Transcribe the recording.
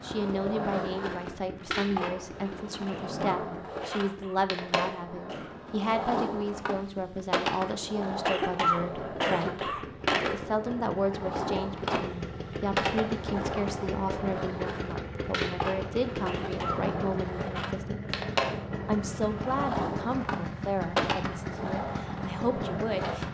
She had known him by name and by sight for some years, and since her mother's death, she was 11 when that happened. He had by degrees grown to represent all that she understood by the word friend. It was seldom that words were exchanged between them. The opportunity came scarcely oftener than once a month, but whenever it did come, it made a bright moment in her existence. "I'm so glad you've come, poor Clara," said Mrs. Hewitt. "I hoped you would.